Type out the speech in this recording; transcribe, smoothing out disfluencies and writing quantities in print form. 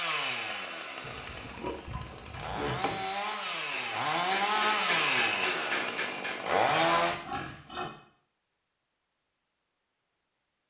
(no speech)